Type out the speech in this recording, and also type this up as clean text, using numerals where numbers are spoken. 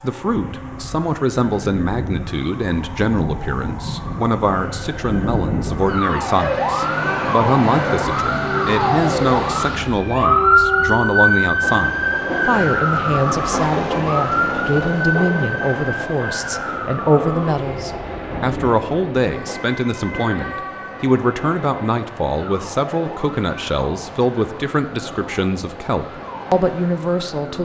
The fruit somewhat resembles in magnitude and general appearance one of our citron melons of ordinary size, but unlike the citron, it has no sectional lines drawn along the outside. Fire in the hands of savage man gave him dominion over the forests and over the metals. After a whole day spent in this employment, he would return about nightfall with several coconut shells filled with different descriptions of kelp, all but universal to